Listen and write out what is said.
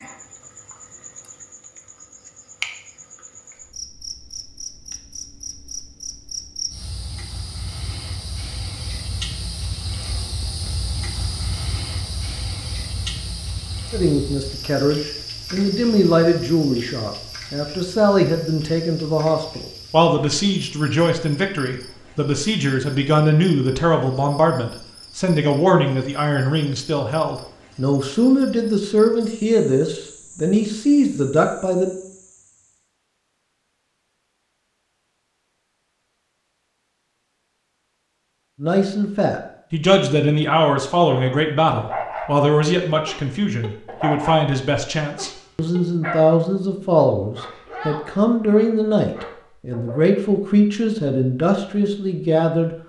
Sitting with Mr. Ketteridge in the dimly lighted jewelry shop after Sally had been taken to the hospital. While the besieged rejoiced in victory, the besiegers had begun anew the terrible bombardment, sending a warning that the iron ring still held. No sooner did the servant hear this than he seized the duck by the... nice and fat. He judged that in the hours following a great battle, while there was yet much confusion, he would find his best chance. Thousands and thousands of followers had come during the night, and the grateful creatures had industriously gathered